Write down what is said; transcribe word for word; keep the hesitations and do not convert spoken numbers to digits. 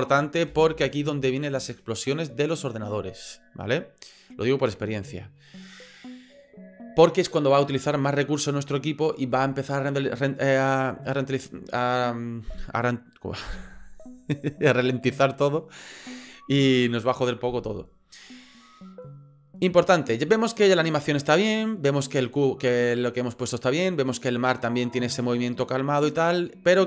Importante porque aquí es donde vienen las explosiones de los ordenadores, ¿vale? Lo digo por experiencia. Porque es cuando va a utilizar más recursos nuestro equipo y va a empezar a, a, a, a, a, a ralentizar todo y nos va a joder poco todo. Importante, vemos que la animación está bien, vemos que, el cubo, que lo que hemos puesto está bien, vemos que el mar también tiene ese movimiento calmado y tal, pero